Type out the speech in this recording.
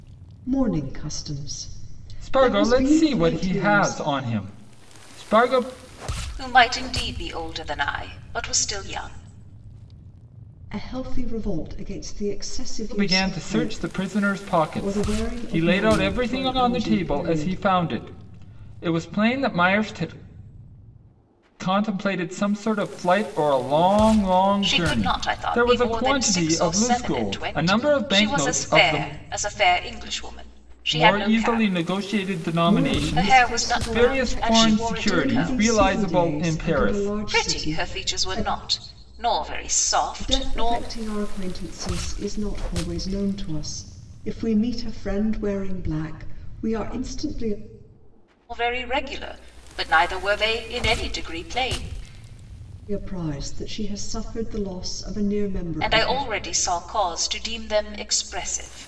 Mourning customs. Spargo, let's see what he has on him. Spargo... Who might indeed be older than I, but was still young. A healthy revolt against the excessive use began to search the prisoner's pockets. He laid out everything on the table as he found it. It was plain that Myers had contemplated some sort of flight or a long, long journey. She could not, I thought, there was a quantity of loose gold, a number of banknotes of them, as a fair Englishwoman. More easily negotiated denominations, various foreign securities realizable in Paris. Pretty her features were not, nor very soft, nor... Affecting our acquaintances is not always known to us. If we meet a friend wearing black, we are instantly... very regular, but neither were they in any degree plain. We are apprised that she has suffered the loss of a near member. And I already saw cause to deem them expressive.